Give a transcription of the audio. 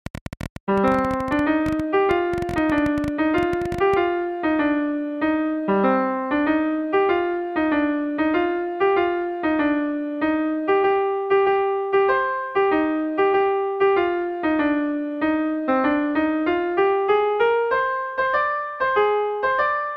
(no speech)